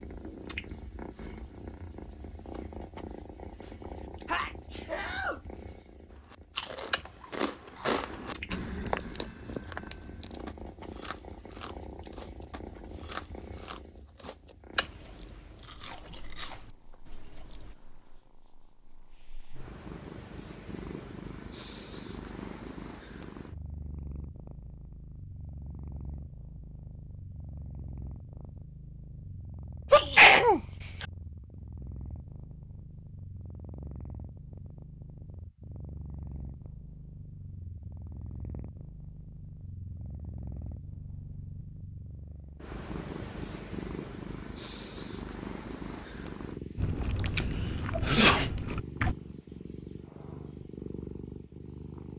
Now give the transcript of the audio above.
(no speech)